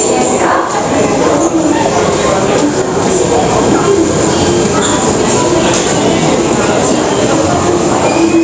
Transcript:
(no speech)